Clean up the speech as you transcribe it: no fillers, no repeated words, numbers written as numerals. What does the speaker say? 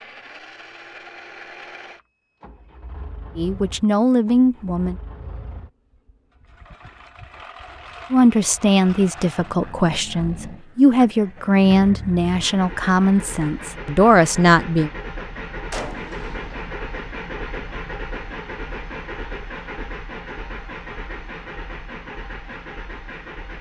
which no living woman. To understand these difficult questions, you have your grand national common sense. Doris not being